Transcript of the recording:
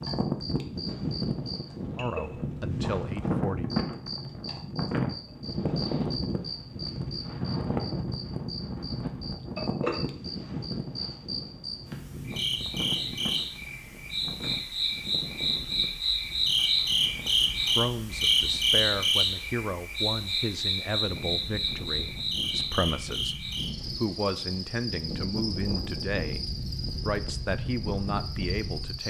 tomorrow until 8:40. Groans of despair when the hero won his inevitable victory. His premises, who was intending to move in today, writes that he will not be able to take